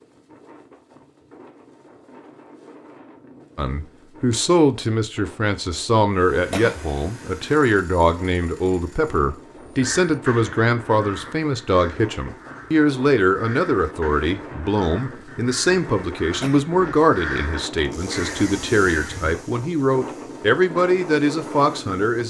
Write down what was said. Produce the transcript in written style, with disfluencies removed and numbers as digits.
who sold to Mr. Francis Somner at Yetholm a terrier dog named Old Pepper, descended from his grandfather's famous dog Hitchum. Years later, another authority, Blome, in the same publication was more guarded in his statements as to the terrier type when he wrote, "Everybody that is a fox hunter is